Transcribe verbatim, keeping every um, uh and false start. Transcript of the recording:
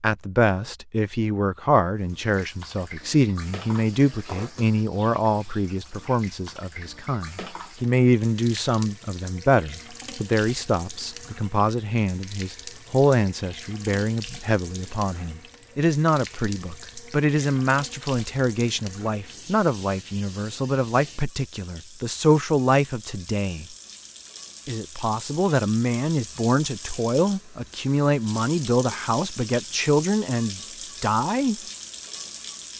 At the best, if he work hard and cherish himself exceedingly, he may duplicate any or all previous performances of his kind. He may even do some of them better, but there he stops, the composite hand of his whole ancestry bearing heavily upon him. It is not a pretty book, but it is a masterful interrogation of life, not of life universal, but of life particular, the social life of today. Is it possible that a man is born to toil, accumulate money, build a house, beget children, and die?